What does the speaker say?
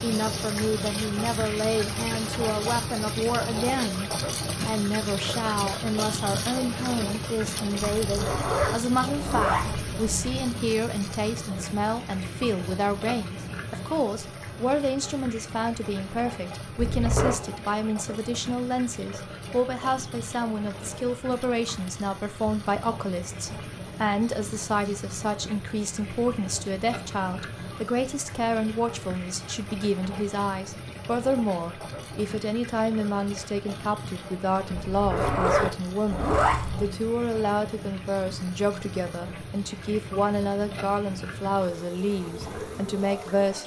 enough for me that he never laid hand to a weapon of war again, and never shall unless our own home is invaded. As a matter of fact, we see and hear and taste and smell and feel with our brains. Of course, where the instrument is found to be imperfect, we can assist it by means of additional lenses, or perhaps by some one of the skillful operations now performed by oculists. And, as the sight is of such increased importance to a deaf child, the greatest care and watchfulness should be given to his eyes. Furthermore, if at any time a man is taken captive with ardent love for a certain woman, the two are allowed to converse and joke together, and to give one another garlands of flowers or leaves, and to make verse